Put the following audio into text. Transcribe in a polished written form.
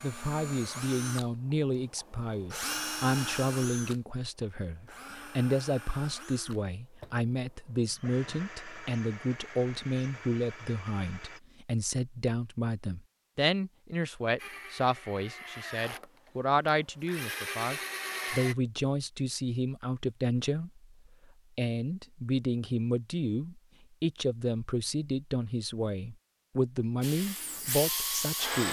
The 5 years being now nearly expired, I'm traveling in quest of her, and as I passed this way, I met this merchant and a good old man who left behind, and sat down by them. Then, in her sweet, soft voice, she said, "What ought I to do, Mr. Fox?" They rejoiced to see him out of danger, and, bidding him adieu, each of them proceeded on his way. With the money, bought such goods